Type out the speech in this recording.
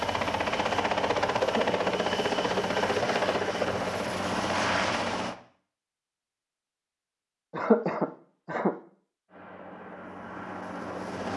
(no speech)